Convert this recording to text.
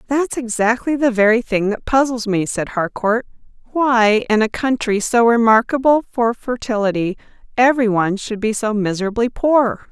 That's exactly the very thing that puzzles me, said Harcourt. Why, in a country so remarkable for fertility, everyone should be so miserably poor.